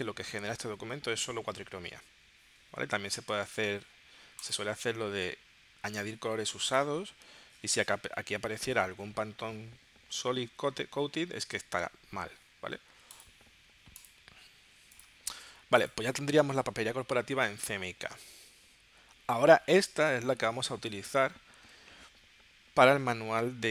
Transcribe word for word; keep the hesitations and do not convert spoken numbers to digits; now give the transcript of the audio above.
que lo que genera este documento es solo cuatricromía, ¿vale? También se puede hacer, se suele hacer lo de añadir colores usados, y si acá, aquí apareciera algún Pantone Solid Coated es que está mal, ¿vale? Vale, pues ya tendríamos la papelería corporativa en C M Y K. Ahora esta es la que vamos a utilizar para el manual de